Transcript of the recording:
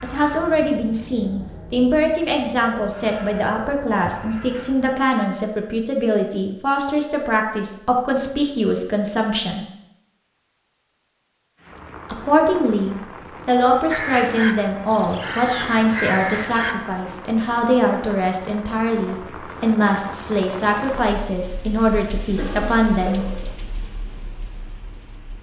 As has already been seen, the imperative example set by the upper class in fixing the canons of reputability fosters the practice of conspicuous consumption. Accordingly, the law prescribes in them all what kinds they are to sacrifice and how they are to rest entirely, and must slay sacrifices in order to feast upon them.